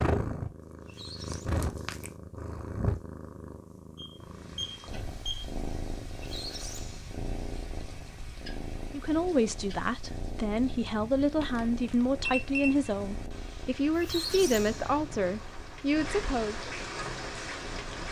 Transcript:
You can always do that. Then he held the little hand even more tightly in his own. If you were to see them at the altar, you would suppose